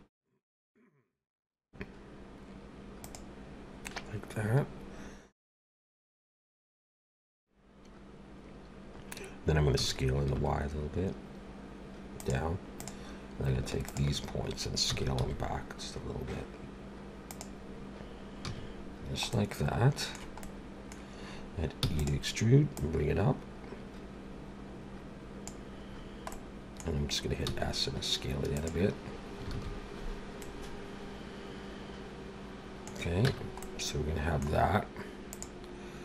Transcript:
Like that. Then I'm going to scale in the Y a little bit down. And I'm going to take these points and scale them back just a little bit. Just like that. Hit E to extrude and bring it up. And I'm just going to hit S and scale it in a bit. Okay, so we're going to have that.